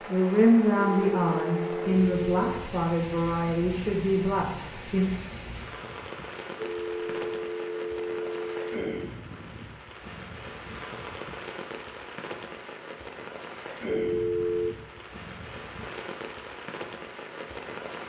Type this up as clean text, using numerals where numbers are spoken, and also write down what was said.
The rim round the eye in the black spotted variety should be black.